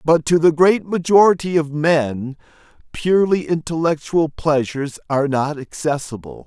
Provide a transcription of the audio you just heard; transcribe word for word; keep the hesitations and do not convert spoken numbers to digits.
But to the great majority of men, purely intellectual pleasures are not accessible.